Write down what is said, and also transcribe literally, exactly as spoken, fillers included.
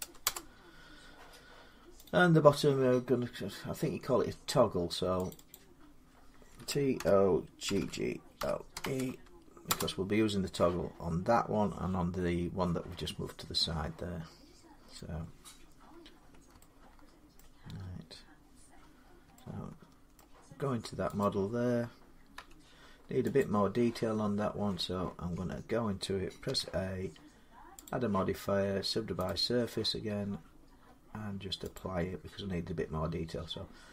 And the bottom, we're going to, I think you call it a toggle, so T O G G L E, because we'll be using the toggle on that one and on the one that we've just moved to the side there. So, right. So, go into that model there. Need a bit more detail on that one, so I'm going to go into it, press A, add a modifier, subdivide surface again, and just apply it because I need a bit more detail. So